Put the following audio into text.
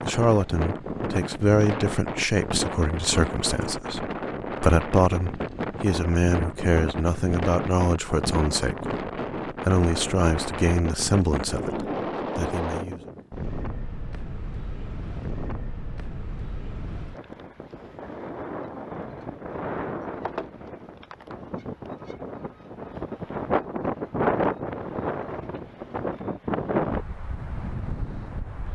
The charlatan takes very different shapes according to circumstances, but at bottom, he is a man who cares nothing about knowledge for its own sake, and only strives to gain the semblance of it, that he may use it.